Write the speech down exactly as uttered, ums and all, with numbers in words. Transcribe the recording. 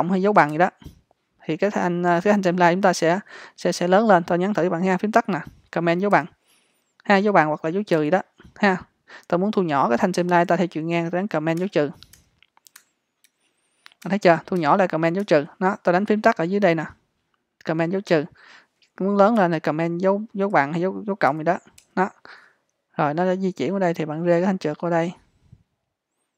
hay dấu bằng gì đó thì cái thanh cái thanh timeline chúng ta sẽ sẽ sẽ lớn lên. Tôi nhắn thử các bạn ha, phím tắt nè, comment dấu bằng ha, dấu bằng hoặc là dấu trừ gì đó ha. Tôi muốn thu nhỏ cái thanh timeline ta theo chiều ngang, tôi đánh comment dấu trừ. Thấy chưa? Thu nhỏ lại comment dấu trừ. Đó, tôi đánh phím tắt ở dưới đây nè, comment dấu trừ. Muốn lớn lên là comment dấu dấu bằng hay dấu dấu cộng gì đó. Đó. Rồi nó đã di chuyển qua đây thì bạn rê cái thanh trượt qua đây.